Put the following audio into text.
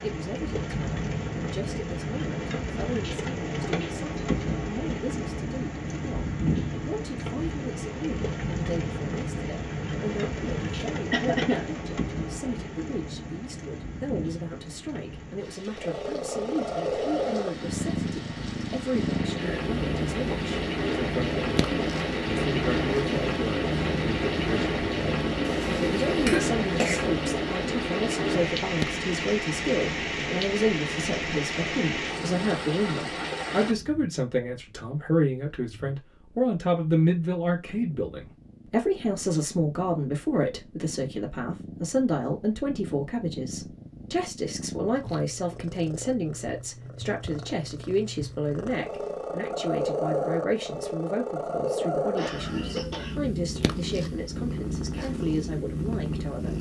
It was evident to her that just at this moment, following the stable was doing something more business to do than the clock. It wanted 5 minutes at noon on the day before yesterday, when the very important object in the summit of the ridge to the eastward. Bell was about to strike, and it was a matter of absolute and preeminent necessity. Everybody should have right his watch. It was only the ascending slopes that my tough muscles overbalanced his greater skill, and I was able to set the pace for him, as I have been in them. I've discovered something, answered Tom, hurrying up to his friend. We're on top of the Midville Arcade building. Every house has a small garden before it, with a circular path, a sundial, and 24 cabbages. Chess discs were likewise self-contained sending sets, strapped to the chest a few inches below the neck, and actuated by the vibrations from the vocal cords through the body tissues. I investigated the shape of its contents as carefully as I would have liked, however.